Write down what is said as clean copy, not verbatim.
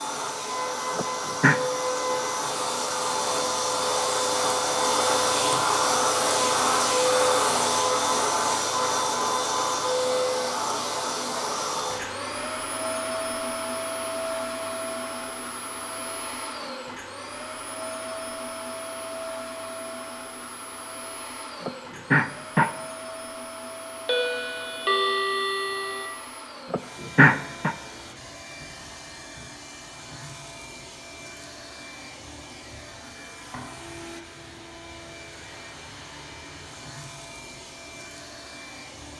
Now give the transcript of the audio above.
(no speech)